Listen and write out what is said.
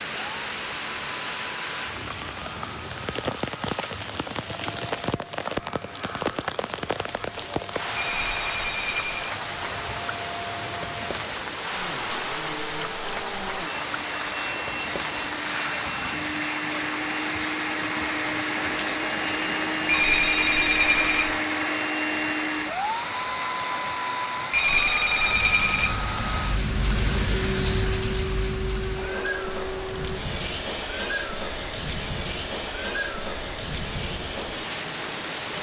(no speech)